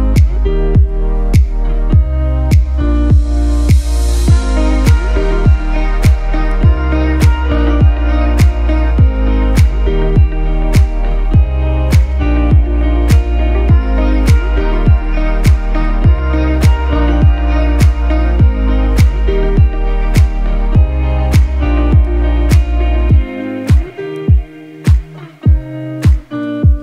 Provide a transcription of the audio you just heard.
(no speech)